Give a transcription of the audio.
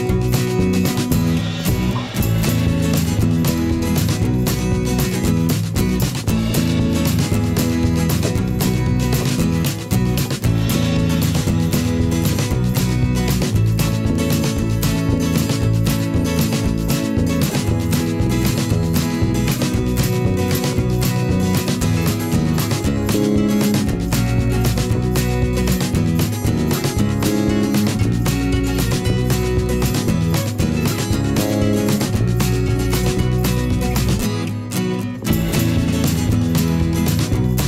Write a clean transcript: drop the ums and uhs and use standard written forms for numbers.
(no speech)